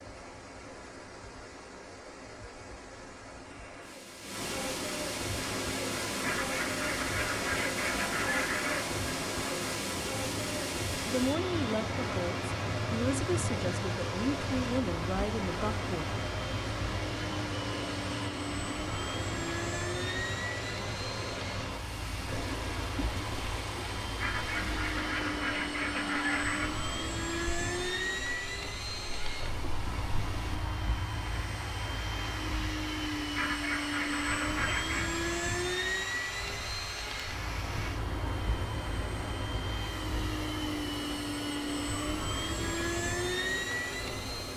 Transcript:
The morning we left the forts, Elizabeth suggested that we 3 women ride in the buckboard.